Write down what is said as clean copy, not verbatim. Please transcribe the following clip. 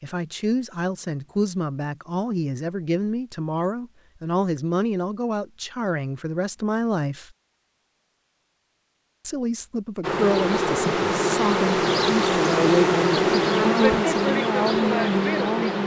If I choose, I'll send Kuzma back all he has ever given me tomorrow and all his money, and I'll go out charring for the rest of my life. Silly slip of a girl, I used to simply sob and